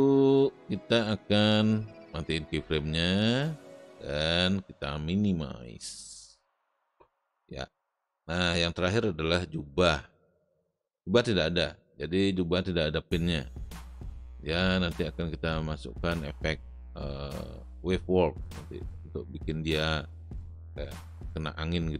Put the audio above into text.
kita akan matiin keyframe-nya dan kita minimize. Ya. Nah, yang terakhir adalah jubah. Jubah tidak ada. Jadi jubah tidak ada pinnya. Ya, nanti akan kita masukkan efek wave work nanti untuk bikin dia kayak kena angin gitu.